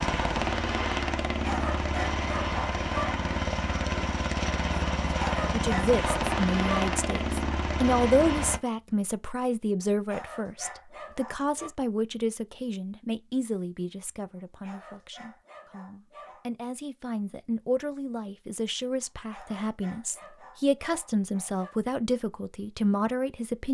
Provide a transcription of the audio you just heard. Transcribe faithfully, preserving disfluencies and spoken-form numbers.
which exists in the United States. And although this fact may surprise the observer at first, the causes by which it is occasioned may easily be discovered upon reflection. Calm. And as he finds that an orderly life is the surest path to happiness, he accustoms himself without difficulty to moderate his opinion